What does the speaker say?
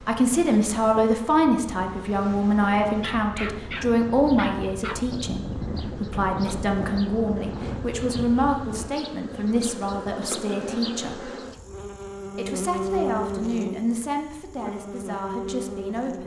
I consider Miss Harlow the finest type of young woman I have encountered during all my years of teaching, replied Miss Duncan warmly, which was a remarkable statement from this rather austere teacher. It was Saturday afternoon and the Semper Fidelis Bazaar had just been opened.